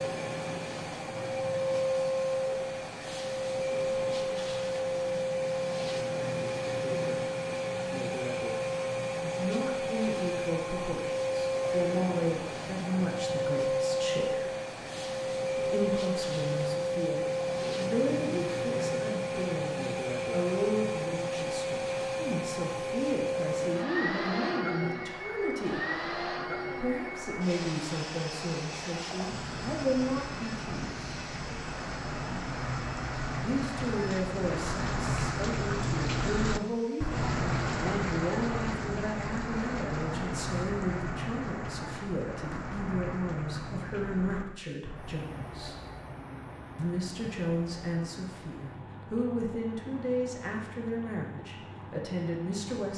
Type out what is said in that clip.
Impulse rings of fear, then you fix again a roll of orchestra. Sophia, Cassie, you have lived in eternity. Perhaps it may be something soon, said she. I will not be teased. These two therefore spoke to during the whole evening, and long after that half an hour which had surrendered the charming Sophia to the eager arms of her enraptured Jones. Mr. Jones and Sophia, who within 2 days after their marriage attended Mr. West